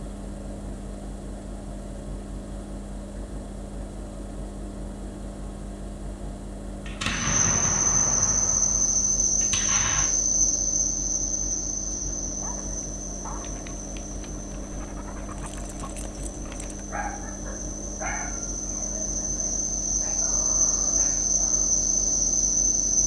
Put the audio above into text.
(no speech)